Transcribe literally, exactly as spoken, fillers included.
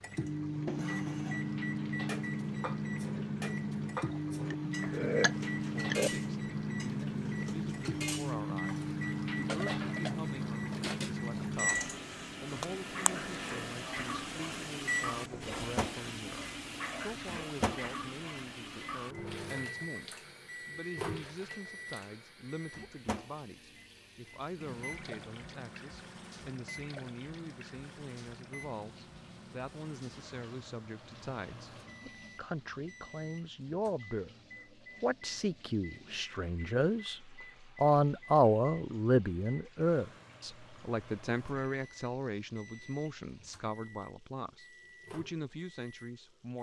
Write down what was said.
But is the existence of tides limited to these bodies? If either rotates on its axis, in the same or nearly the same plane as it revolves, that one is necessarily subject to tides. What country claims your birth? What seek you, strangers, on our Libyan earths? Like the temporary acceleration of its motion discovered by Laplace, which in a few centuries more